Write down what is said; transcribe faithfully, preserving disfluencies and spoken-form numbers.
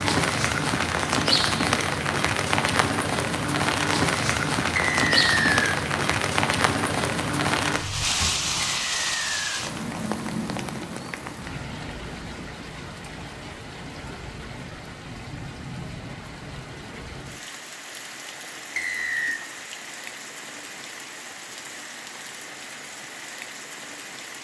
(no speech)